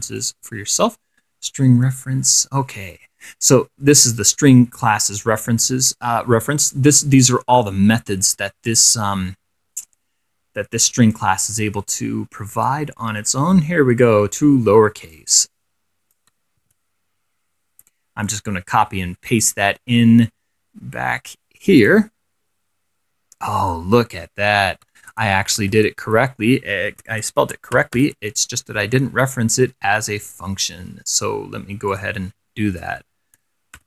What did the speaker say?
for yourself. String reference. Okay. So this is the string classes references reference. These are all the methods that this string class is able to provide on its own. Here we go to lowercase. I'm just going to copy and paste that in back here. Oh, look at that. I actually did it correctly. I spelled it correctly. It's just that I didn't reference it as a function. So let me go ahead and do that.